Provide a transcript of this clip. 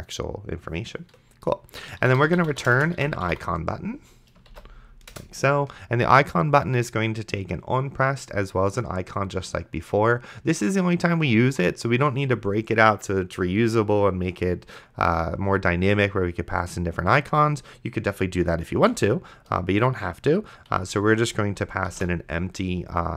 actual information. Cool. And then we're going to return an icon button, like so. And the icon button is going to take an onPressed as well as an icon just like before. This is the only time we use it, so we don't need to break it out so it's reusable and make it more dynamic where we could pass in different icons. You could definitely do that if you want to, but you don't have to. So we're just going to pass in an empty